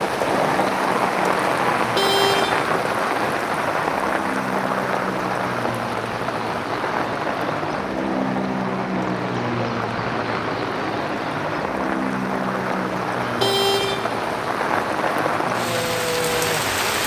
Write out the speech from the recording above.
(no speech)